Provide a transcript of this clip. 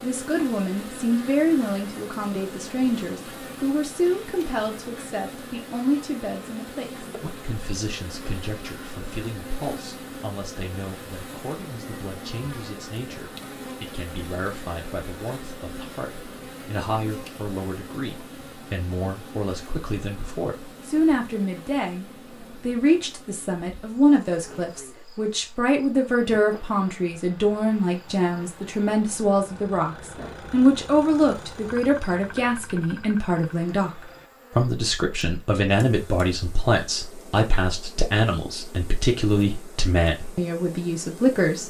This good woman seemed very willing to accommodate the strangers, who were soon compelled to accept the only 2 beds in the place. What can physicians conjecture from feeling a pulse, unless they know that according as the blood changes its nature, it can be rarefied by the warmth of the heart in a higher or lower degree, and more or less quickly than before? Soon after midday, they reached the summit of one of those cliffs, which, bright with the verdure of palm trees, adorn like gems the tremendous walls of the rocks, and which overlooked the greater part of Gascony and part of Languedoc. From the description of inanimate bodies and plants, I passed to animals, and particularly to man. With the use of liquors,